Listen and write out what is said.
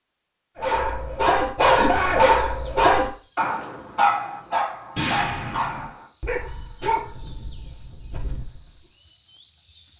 (no speech)